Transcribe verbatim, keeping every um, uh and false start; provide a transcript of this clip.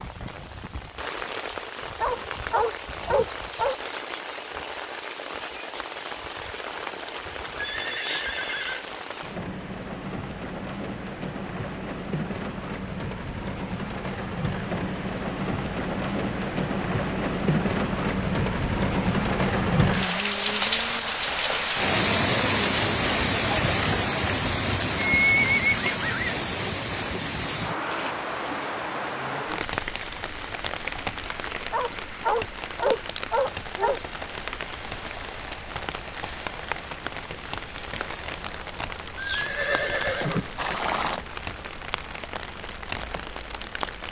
(no speech)